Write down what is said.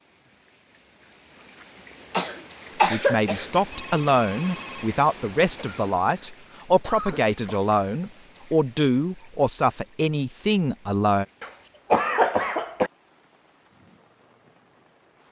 which may be stopped alone without the rest of the light, or propagated alone, or do or suffer anything alone.